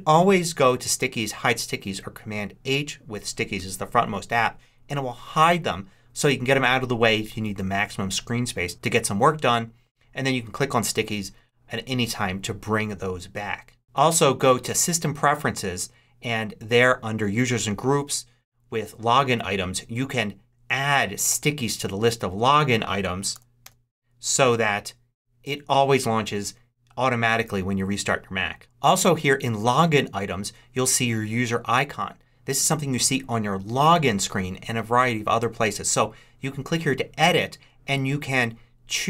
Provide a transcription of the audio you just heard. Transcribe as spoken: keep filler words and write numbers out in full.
always go to Stickies, hide Stickies, or Command H with Stickies as the frontmost app and it will hide them so you can get them out of the way if you need the maximum screen space to get some work done. And then you can click on Stickies at any time to bring those back. Also go to System Preferences and there under Users and Groups with Login Items you can add Stickies to the list of login items so that it always launches automatically when you restart your Mac. Also here in Login Items you'll see your user icon. This is something you see on your login screen and a variety of other places. So you can click here to edit and you can choose